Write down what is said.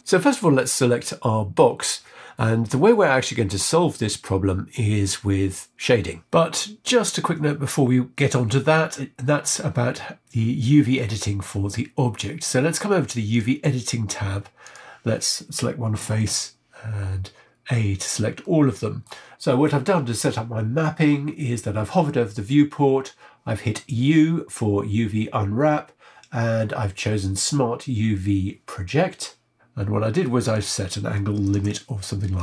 So first of all, let's select our box. And the way we're actually going to solve this problem is with shading. But just a quick note before we get on to that, that's about the UV editing for the object. So let's come over to the UV editing tab. Let's select one face and A to select all of them. So what I've done to set up my mapping is that I've hovered over the viewport, I've hit U for UV unwrap, and I've chosen Smart UV Project. And what I did was I set an angle limit of something like